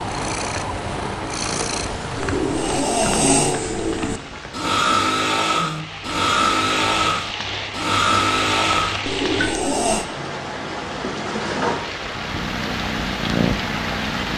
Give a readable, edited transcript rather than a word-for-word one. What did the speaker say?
(no speech)